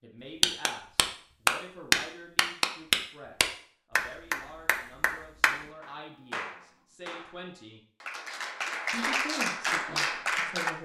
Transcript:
It may be asked, what if a writer needs to express a very large number of similar ideas, say 20?